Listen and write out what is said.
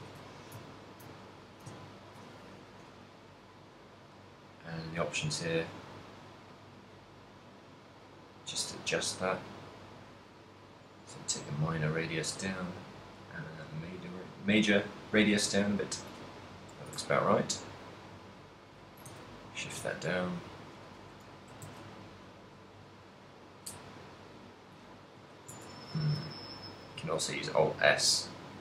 And the options here, just adjust that. So take the minor radius down and the major radius down a bit. That looks about right. Shift that down. You can also use Alt-S